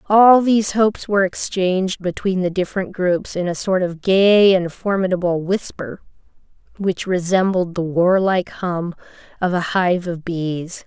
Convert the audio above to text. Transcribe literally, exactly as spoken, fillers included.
All these hopes were exchanged between the different groups in a sort of gay and formidable whisper, which resembled the warlike hum of a hive of bees.